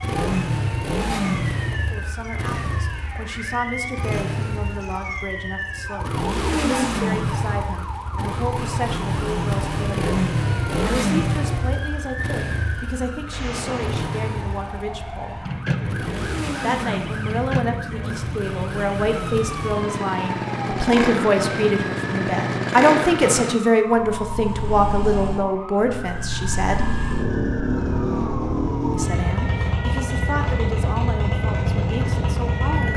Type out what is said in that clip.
Full of summer apples. When she saw Mr. Fairy coming over the log bridge and up the slope, Mrs. Fairy beside him, and the whole procession of little girls came under me. I received her as politely as I could, because I think she was sorry she dared me to walk a ridgepole. That night, when Marilla went up to the east gable, where a white-faced girl was lying, a plaintive voice greeted her from the bed. "I don't think it's such a very wonderful thing to walk a little low board fence," she said. Said Anne, "because the thought that it is all my own fault is what makes it so hard."